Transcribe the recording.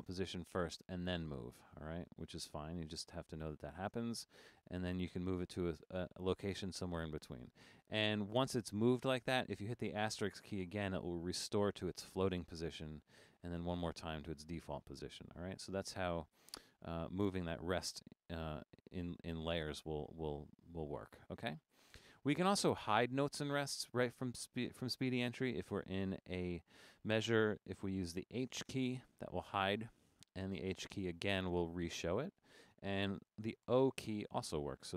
position first and then move, all right, which is fine. You just have to know that that happens, and then you can move it to a location somewhere in between. And once it's moved like that, if you hit the asterisk key again, it will restore to its floating position, and then one more time to its default position, all right? So that's how moving that rest in layers will work, okay? We can also hide notes and rests right from Speedy Entry. If we're in a measure, if we use the H key, that will hide, and the H key again will re-show it, and the O key also works. So